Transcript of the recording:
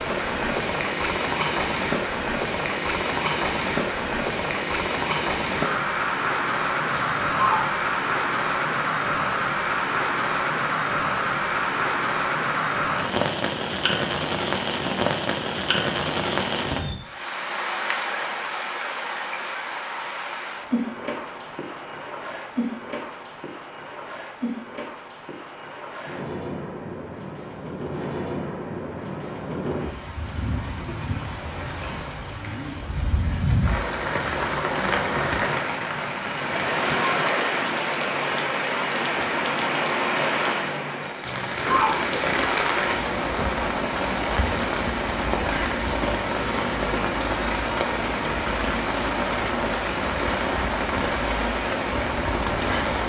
(no speech)